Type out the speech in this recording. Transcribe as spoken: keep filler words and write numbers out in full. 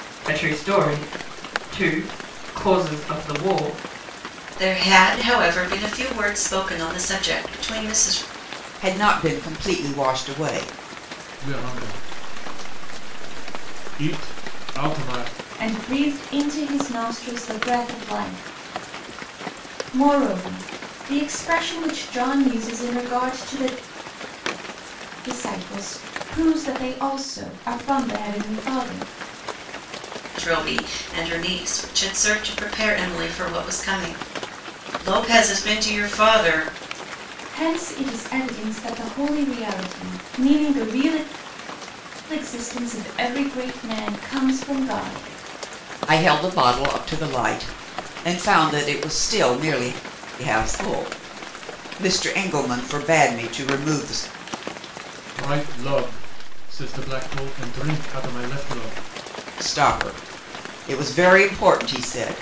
A true story. two. Causes of the war. There had, however, been a few words spoken on the subject between Missus had not been completely washed away. The army. Eat out of life. And breathed into his nostrils the breath of life. Moreover, the expression which John uses in regard to the disciples proves that they also are from the Heavenly Father. Trilby and her niece, which had served to prepare Emily for what was coming. Lopez has been to your father. Hence it is evidence that the holy reality, meaning the real existence of every great man, comes from God. I held the bottle up to the light and found that it was still nearly half full. Mister Engelman forbade me to remove the right log, Sister Blackpool, and drink out of my left log. Stopper. It was very important, he said,